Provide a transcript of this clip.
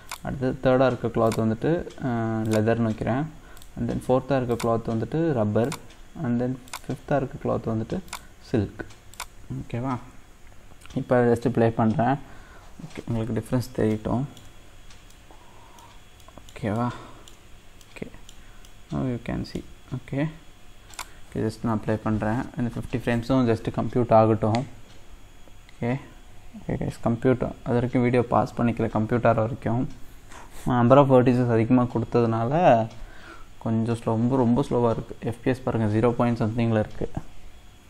அடுத்து தேர்டாக இருக்க கிளாத் வந்துட்டு லெதர்னு வைக்கிறேன். அண்ட் தென் ஃபோர்த்தாக இருக்க கிளாத் வந்துட்டு ரப்பர். அண்ட் தென் ஃபிஃப்த்தாக இருக்க கிளாத் வந்துட்டு சில்க். ஓகேவா? இப்போ ஜஸ்ட்டு ப்ளே பண்ணுறேன். ஓகே, உங்களுக்கு டிஃப்ரென்ஸ் தெரியட்டும். ஓகேவா? Okay, you can see. Okay, just நான் ப்ளே பண்ணுறேன். இந்த 50 ஃப்ரேம்ஸும் ஜஸ்ட்டு கம்ப்யூட் ஆகட்டும். ஓகே கைஸ், கம்ப்யூட்டர் அது வரைக்கும் வீடியோ பாஸ் பண்ணிக்கல. கம்ப்யூட்டர் வரைக்கும் நம்பர் ஆஃப் வெர்டிசஸ் அதிகமாக கொடுத்ததுனால கொஞ்சம் ரொம்ப ஸ்லோவாக இருக்குது. FPS பாருங்கள் 0 பாயிண்ட் சம்திங்கில் இருக்குது.